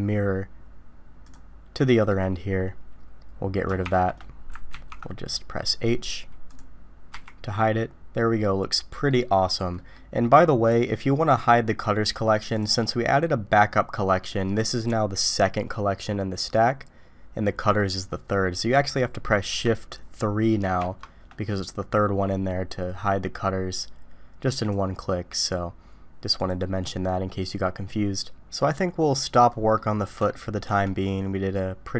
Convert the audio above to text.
mirror to the other end here. We'll get rid of that. We'll just press H to hide it. There we go, looks pretty awesome. And by the way, if you want to hide the cutters collection, since we added a backup collection, this is now the second collection in the stack, and the cutters is the third. So you actually have to press Shift 3 now, because it's the third one in there, to hide the cutters just in one click. So just wanted to mention that in case you got confused. So I think we'll stop work on the foot for the time being. We did a pretty